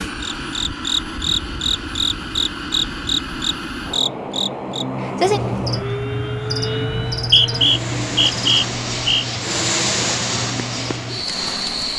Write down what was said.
(no speech)